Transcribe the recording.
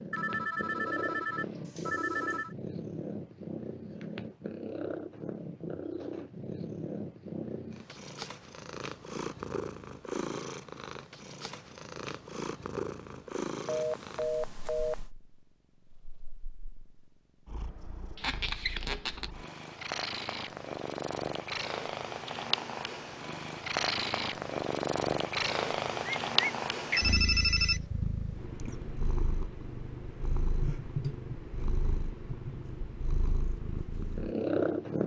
(no speech)